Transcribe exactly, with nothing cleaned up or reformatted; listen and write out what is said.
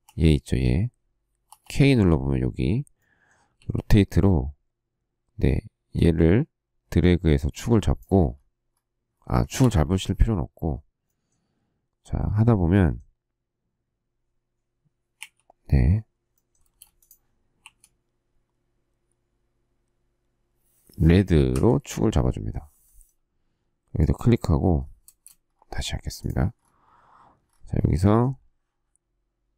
얘 있죠, 얘. K 눌러보면 여기 로테이트로 네, 얘를 드래그해서 축을 잡고, 아, 축을 잡으실 필요는 없고, 자, 하다 보면 네, 레드로 축을 잡아줍니다. 여기서 클릭하고 다시 하겠습니다. 자, 여기서